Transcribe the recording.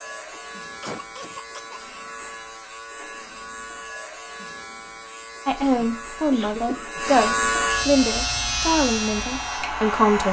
I am her mother. Go, Linda, darling Linda, and calmed her.